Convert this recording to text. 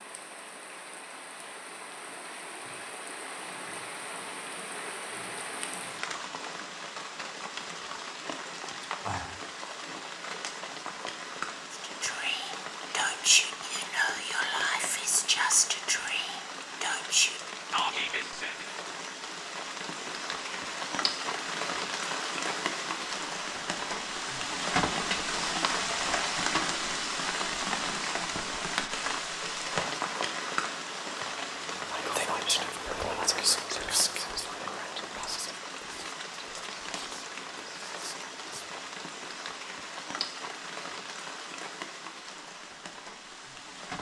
(no speech)